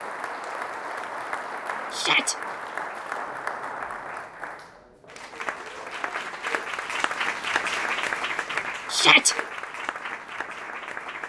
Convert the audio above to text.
Shit! Shit!